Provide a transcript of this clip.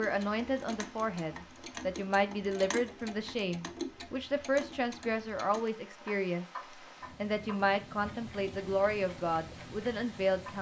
were anointed on the forehead, that you might be delivered from the shame which the first transgressor always experienced, and that you might contemplate the glory of God with an unveiled